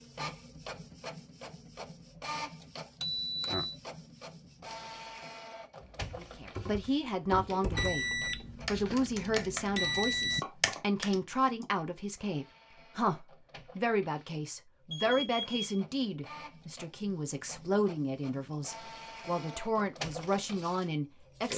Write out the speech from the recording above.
But he had not long to wait, for the Woozy heard the sound of voices and came trotting out of his cave. Huh, very bad case. Very bad case indeed. Mr. King was exploding at intervals, while the torrent was rushing on in